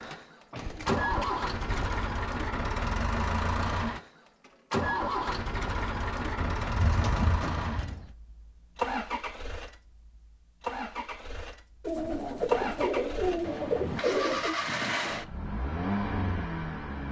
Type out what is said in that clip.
(no speech)